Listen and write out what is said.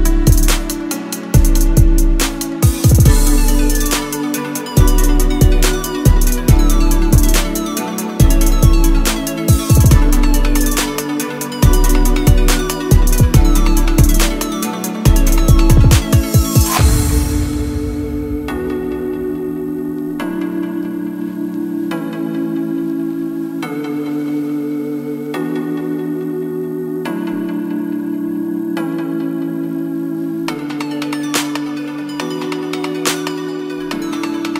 (no speech)